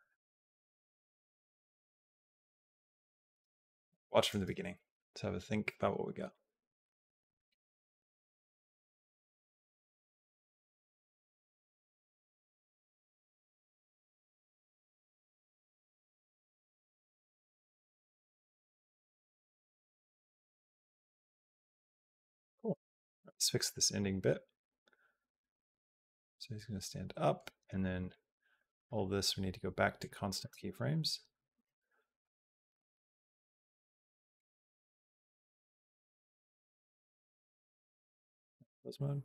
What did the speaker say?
Watch from the beginning. Let's have a think about what we got. Cool. Let's fix this ending bit. So he's going to stand up, and then all this we need to go back to constant keyframes. Close mode.